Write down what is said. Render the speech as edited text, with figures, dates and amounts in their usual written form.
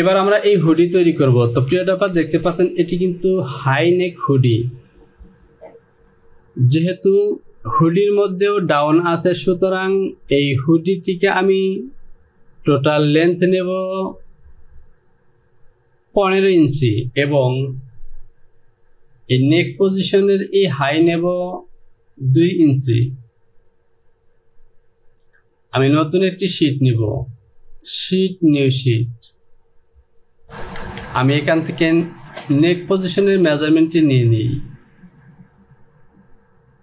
এবার আমরা এই হুডি তৈরি করব। তো প্রিয় ড্রপার দেখতে পাচ্ছেন এটি কিন্তু হাই নেক হুডি, যেহেতু হুডির মধ্যেও ডাউন আছে সুতরাং এই হুডিটিকে আমি টোটাল লেন্থ নেব 15 ইঞ্চি এবং এই নেক পজিশনের এই হাই নেব 2 ইঞ্চি। আমি নতুন একটি শীট নিব, নিউ শীট। আমি এখান থেকে নেক পজিশনের মেজারমেন্টটি নিয়ে নিই।